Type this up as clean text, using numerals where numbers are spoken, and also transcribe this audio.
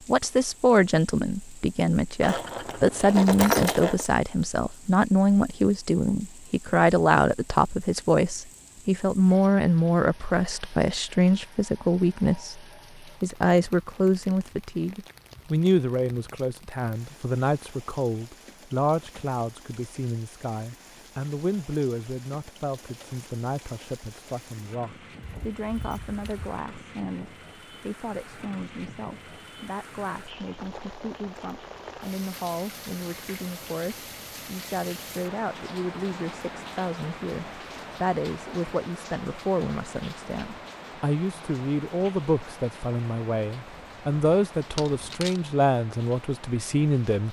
"What's this for, gentlemen?" began Mitya, but suddenly, as though beside himself, not knowing what he was doing, he cried aloud at the top of his voice. He felt more and more oppressed by a strange physical weakness. His eyes were closing with fatigue. We knew the rain was close at hand, for the nights were cold, large clouds could be seen in the sky, and the wind blew as we had not felt it since the night our ship had struck on the rock. He drank off another glass, and he thought it strange himself. That glass made him completely drunk, and in the hall, when you were treating the chorus, you shouted straight out that you would leave your 6,000 here. That is, with what you spent before, we must understand. I used to read all the books that fell in my way, and those that told of strange lands and what was to be seen in them